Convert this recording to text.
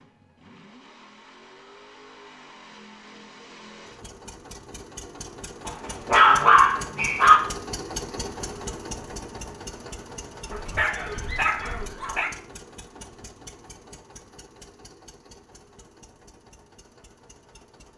(no speech)